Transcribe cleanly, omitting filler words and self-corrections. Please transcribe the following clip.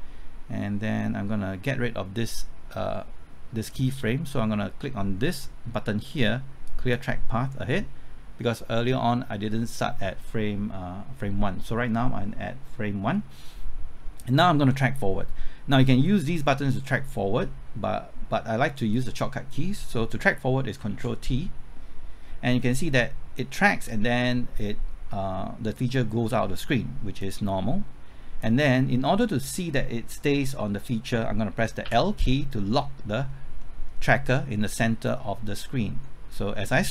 and then I'm gonna get rid of this this keyframe. So I'm gonna click on this button here, clear track path ahead, because earlier on I didn't start at frame 1. So right now I'm at frame 1, and now I'm going to track forward. Now you can use these buttons to track forward, but I like to use the shortcut keys. So to track forward is Ctrl+T, and you can see that it tracks, and then it the feature goes out of the screen, which is normal. And then in order to see that it stays on the feature, I'm going to press the L key to lock the tracker in the center of the screen. So as I